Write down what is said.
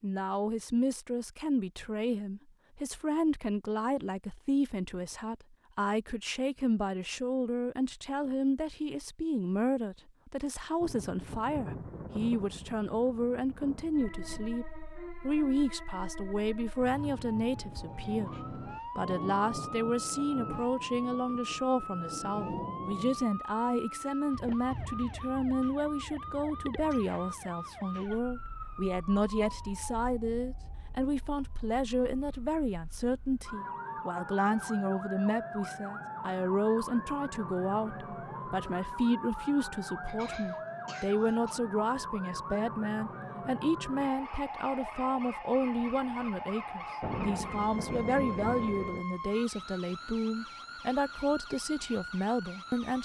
Now his mistress can betray him, his friend can glide like a thief into his hut. I could shake him by the shoulder and tell him that he is being murdered, that his house is on fire. He would turn over and continue to sleep. 3 weeks passed away before any of the natives appeared. But at last they were seen approaching along the shore from the south. Vijit and I examined a map to determine where we should go to bury ourselves from the world. We had not yet decided, and we found pleasure in that very uncertainty. While glancing over the map, we said, I arose and tried to go out, but my feet refused to support me. They were not so grasping as Batman, and each man packed out a farm of only 100 acres. These farms were very valuable in the days of the late boom, and are called the city of Melbourne and